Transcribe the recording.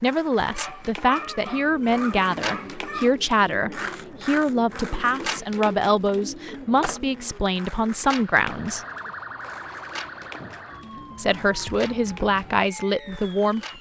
Nevertheless, the fact that here men gather, here chatter, here love to pass and rub elbows, must be explained upon some grounds," said Hurstwood, his black eyes lit with a warmth